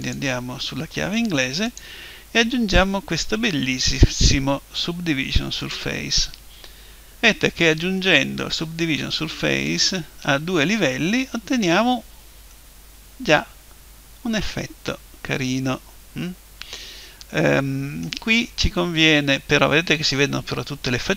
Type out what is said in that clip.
Andiamo sulla chiave inglese e aggiungiamo questo bellissimo subdivision surface. Vedete che aggiungendo il subdivision surface a 2 livelli otteniamo già un effetto carino. Qui ci conviene, però vedete che si vedono però tutte le